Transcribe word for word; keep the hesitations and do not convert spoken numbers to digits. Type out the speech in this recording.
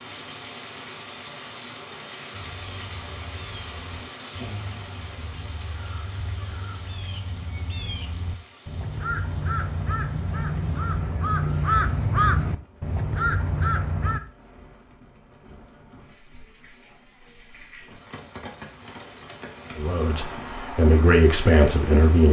And a great expanse of intervening.